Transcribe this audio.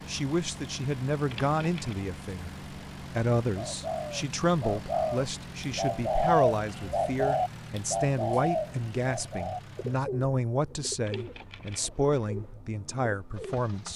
She wished that she had never gone into the affair. At others, she trembled lest she should be paralyzed with fear and stand white and gasping, not knowing what to say and spoiling the entire performance.